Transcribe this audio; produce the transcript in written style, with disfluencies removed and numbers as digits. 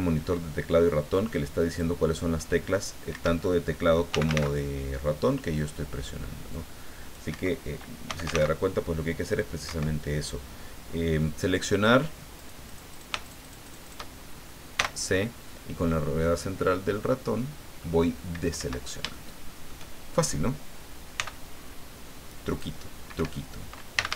monitor de teclado y ratón que le está diciendo cuáles son las teclas tanto de teclado como de ratón que yo estoy presionando, ¿no? Así que si se dará cuenta, pues lo que hay que hacer es precisamente eso, seleccionar C y con la rueda central del ratón voy deseleccionando. Fácil, ¿no? Truquito.